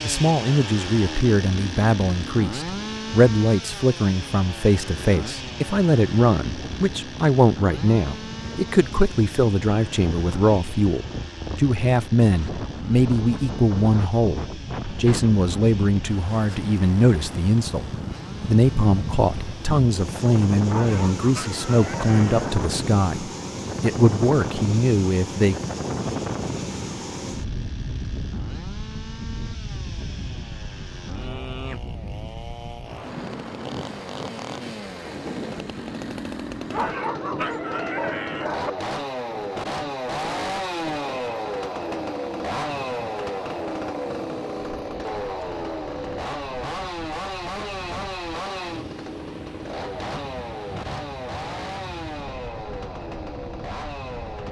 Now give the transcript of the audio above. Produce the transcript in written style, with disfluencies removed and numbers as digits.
The small images reappeared and the babble increased, red lights flickering from face to face. If I let it run, which I won't right now, it could quickly fill the drive chamber with raw fuel. 2 half men, maybe we equal 1 whole. Jason was laboring too hard to even notice the insult. The napalm caught. Tongues of flame and oil and greasy smoke climbed up to the sky. It would work, he knew, if they...